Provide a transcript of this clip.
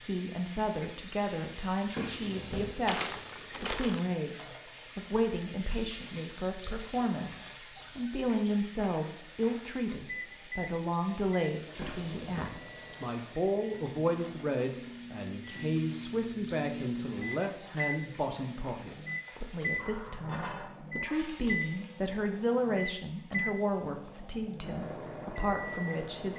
He and Feather together at times achieved the effect, between raids, of waiting impatiently for a performance and feeling themselves ill-treated by the long delays between the acts. My ball avoided red and came swiftly back into the left-hand bottom pocket. Quickly at this time, the truth being that her exhilaration and her war work fatigued him, apart from which his